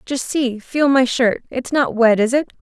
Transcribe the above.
Just see, feel my shirt. It's not wet, is it?